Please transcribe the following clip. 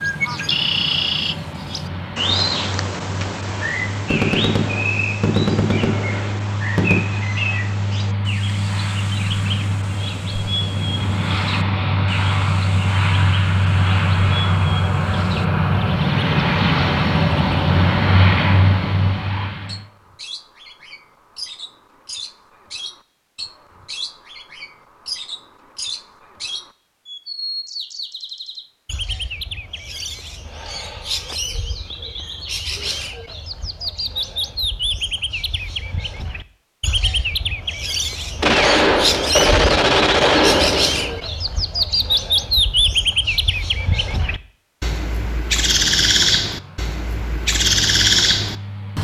(no speech)